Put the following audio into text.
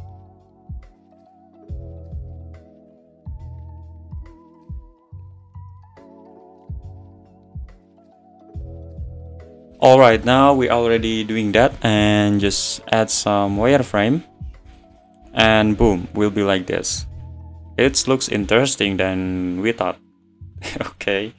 Alright, now we already doing that, and just add some wireframe, and boom, will be like this. It looks interesting than we thought. Okay,